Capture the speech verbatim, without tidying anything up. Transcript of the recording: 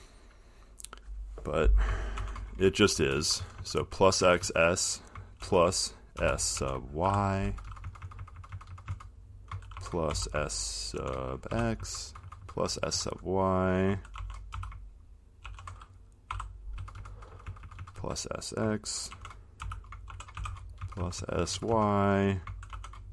but it just is. So plus xs plus s sub y plus s sub x plus s sub y plus sx plus sy